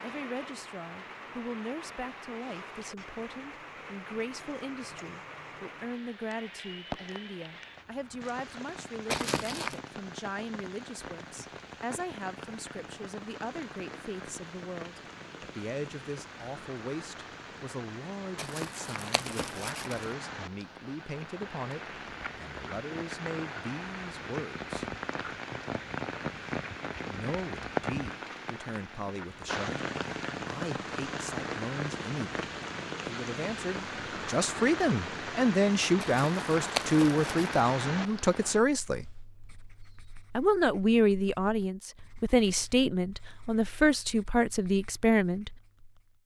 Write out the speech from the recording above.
every registrar who will nurse back to life this important and graceful industry will earn the gratitude of India. I have derived much religious benefit from Jain religious works, as I have from scriptures of the other great faiths of the world. At the edge of this awful waste was a large white sign with black letters neatly painted upon it, and the letters made these words. "No, indeed," returned Polly with a shrug. "I hate cyclones anyway." He would have answered, "Just free them, and then shoot down the first 2,000 or 3,000 who took it seriously." I will not weary the audience with any statement on the first 2 parts of the experiment,